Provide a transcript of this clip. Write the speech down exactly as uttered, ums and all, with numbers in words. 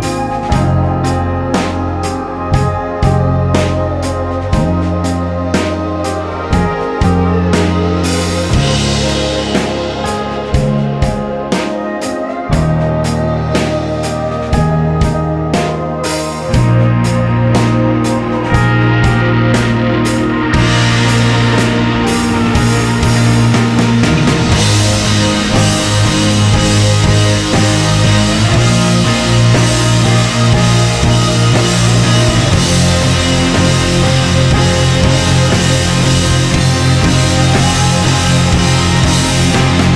(no speech)